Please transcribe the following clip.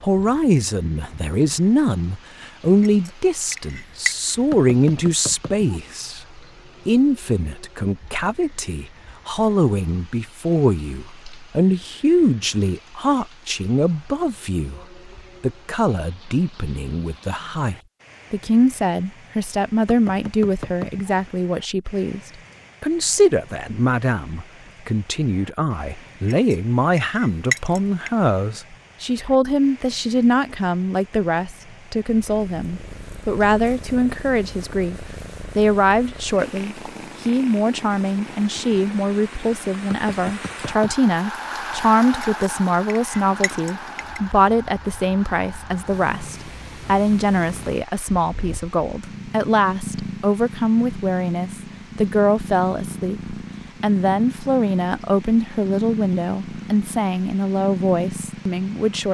Horizon there is none, only distance soaring into space. Infinite concavity hollowing before you, and hugely arching above you, the colour deepening with the height. The king said her stepmother might do with her exactly what she pleased. Consider then, madame, continued I, laying my hand upon hers. She told him that she did not come, like the rest, to console him, but rather to encourage his grief. They arrived shortly, he more charming and she more repulsive than ever. Troutina, charmed with this marvelous novelty, bought it at the same price as the rest, adding generously a small piece of gold. At last, overcome with weariness, the girl fell asleep, and then Florina opened her little window and sang in a low voice, which